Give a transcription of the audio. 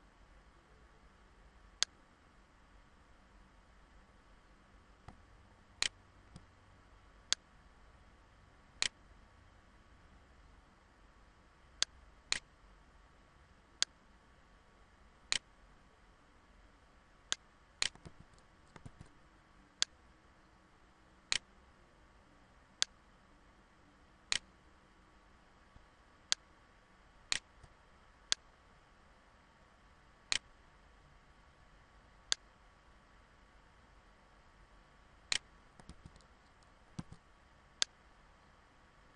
(no speech)